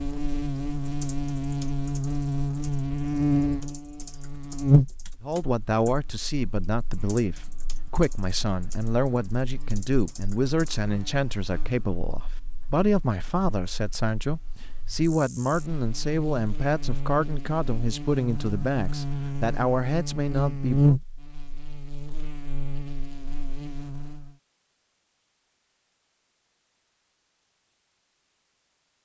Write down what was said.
Behold what thou art to see, but not to believe. Quick, my son, and learn what magic can do, and wizards and enchanters are capable of. "Body of my father," said Sancho, "see what marten and sable and pads of carded cotton he is putting into the bags, that our heads may not be